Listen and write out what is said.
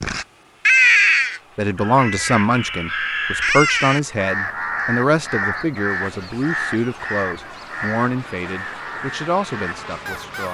that had belonged to some munchkin was perched on his head, and the rest of the figure was a blue suit of clothes, worn and faded, which had also been stuffed with straw.